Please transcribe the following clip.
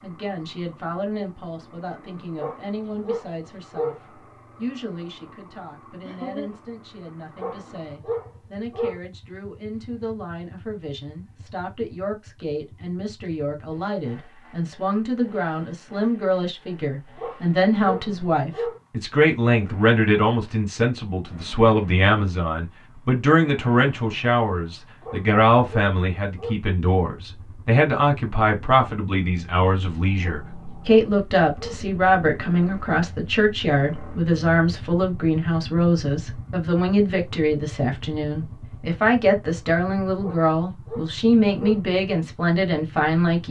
Again, she had followed an impulse without thinking of anyone besides herself. Usually she could talk, but in that instant she had nothing to say. Then a carriage drew into the line of her vision, stopped at York's gate, and Mr. York alighted and swung to the ground a slim girlish figure, and then helped his wife. Its great length rendered it almost insensible to the swell of the Amazon, but during the torrential showers the Garral family had to keep indoors. They had to occupy profitably these hours of leisure. Kate looked up to see Robert coming across the churchyard with his arms full of greenhouse roses, of the Winged Victory this afternoon. If I get this darling little girl, will she make me big and splendid and fine like